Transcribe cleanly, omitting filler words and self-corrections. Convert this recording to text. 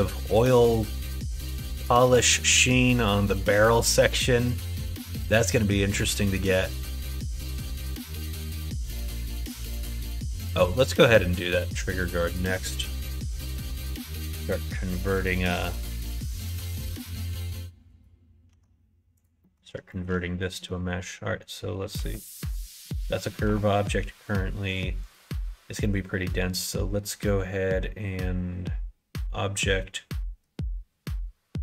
oil polish sheen on the barrel section. That's going to be interesting to get. Oh, let's go ahead and do that trigger guard next. Start converting this to a mesh. All right, so let's see. That's a curve object currently. It's going to be pretty dense, so let's go ahead and object